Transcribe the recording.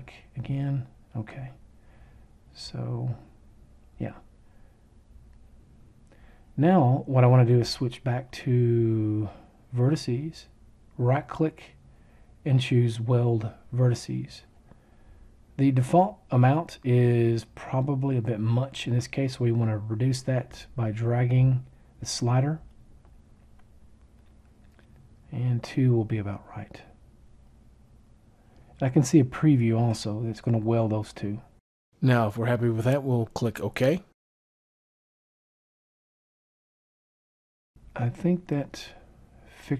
again. Okay. So, yeah. Now, what I want to do is switch back to vertices, right-click, and choose Weld Vertices. The default amount is probably a bit much in this case. We want to reduce that by dragging the slider. And 2 will be about right. I can see a preview also that's going to weld those two. Now, if we're happy with that, we'll click OK. I think that